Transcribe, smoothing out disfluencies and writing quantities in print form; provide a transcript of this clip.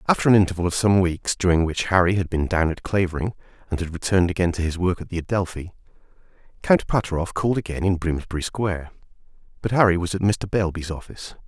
After an interval of some weeks, during which Harry had been down at Clavering and had returned again to his work at the Adelphi, Count Pateroff called again in Bloomsbury Square, but Harry was at Mr. Beilby's office,